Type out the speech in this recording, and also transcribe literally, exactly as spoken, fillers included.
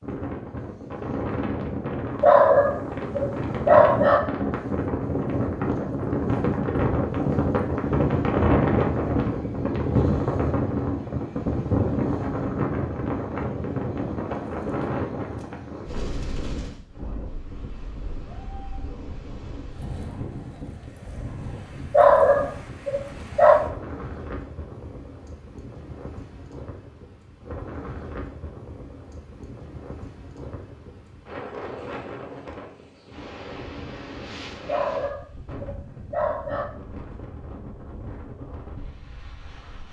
(no speech)